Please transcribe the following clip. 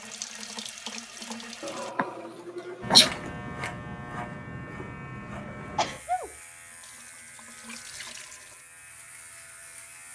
(no speech)